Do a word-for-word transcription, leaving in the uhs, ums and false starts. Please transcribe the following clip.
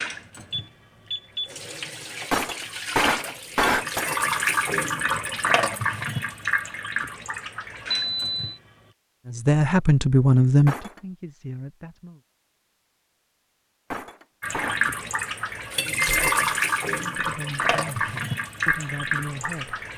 As there happened to be one of them tickling his ear at that moment. Putting that in your head.